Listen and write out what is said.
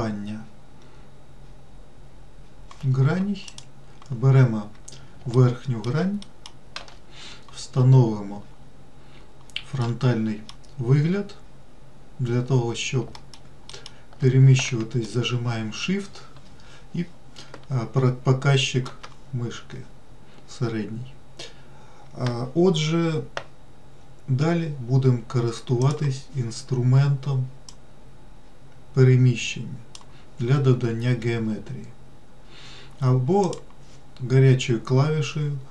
граній. Беремо верхню грань, встановимо фронтальний вигляд. Для того, щоб переміщуватись, зажимаємо Shift і показчик мишки середній. Отже, далі будемо користуватись інструментом переміщення для додання геометрії або гарячою клавішею